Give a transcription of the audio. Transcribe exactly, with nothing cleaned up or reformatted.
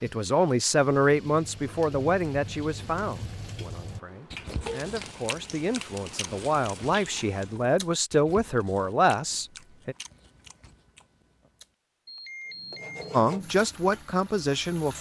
It was only seven or eight months before the wedding that she was found, went on Frank. And of course, the influence of the wild life she had led was still with her, more or less. It Um, just what composition will